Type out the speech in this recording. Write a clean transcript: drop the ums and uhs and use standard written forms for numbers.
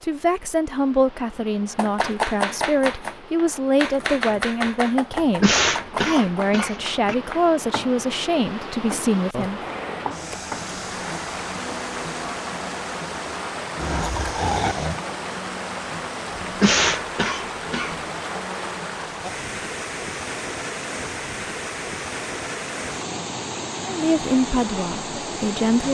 To vex and humble Catherine's naughty, proud spirit, he was late at the wedding, and when he came wearing such shabby clothes that she was ashamed to be seen with him. Lived in Padua, a gentle